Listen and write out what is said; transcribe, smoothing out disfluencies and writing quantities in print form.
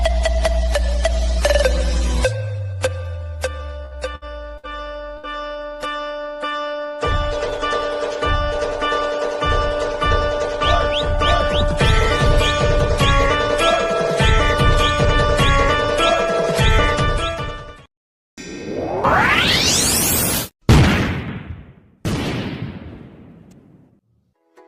(no speech)